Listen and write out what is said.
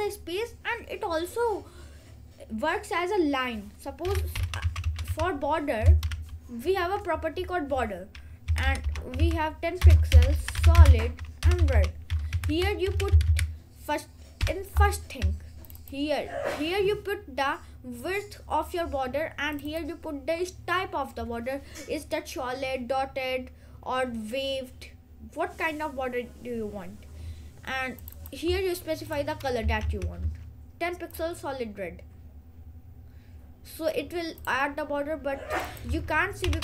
space, and it also works as a line. Suppose for border we have a property called border, and we have 10 pixels, solid and red. Here you put first thing, here you put the width of your border, and here you put the type of the border. Is that solid, dotted or waved? What kind of border do you want? And here you specify the color that you want. 10 pixels, solid red. So it will add the border, but you can't see